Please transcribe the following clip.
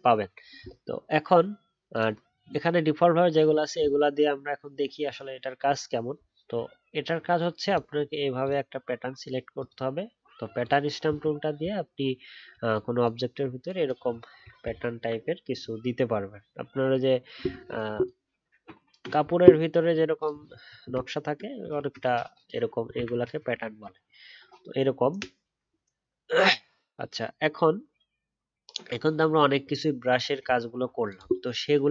পাবেন। তো এখন এখানে ডিফল্ট ভাবে যেগুলো আছে এগুলা দিয়ে আমরা এখন দেখি আসলে এটার কাজ কেমন। তো এটার কাজ হচ্ছে আপনাকে এইভাবে একটা প্যাটার্ন সিলেক্ট করতে হবে। তো প্যাটার্ন স্ট্যাম্প টুলটা দিয়ে আপনি কোনো অবজেক্টের ভিতরে এরকম প্যাটার্ন টাইপের কিছু দিতে পারবেন। আপনারা যে কাপড়ের ভিতরে যেরকম নকশা থাকে অনেকটা এরকম, এগুলাকে প্যাটার্ন বলে। তো এরকম আচ্ছা, এখন তো আমরা অনেক কিছু ব্রাশের কাজগুলো করলাম, তো সেগুলো